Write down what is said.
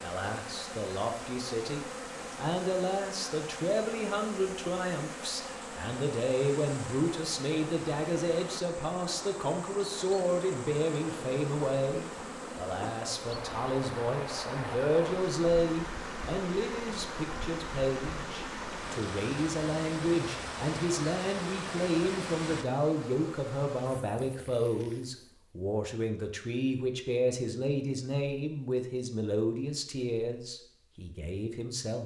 Alas, the lofty city, and alas, the trebly 100 triumphs, and the day when Brutus made the dagger's edge surpass the conqueror's sword in bearing fame away. Alas for Tully's voice, and Virgil's lay, and Livy's pictured page, to raise a language, and his land reclaim from the dull yoke of her barbaric foes, watering the tree which bears his lady's name with his melodious tears, he gave himself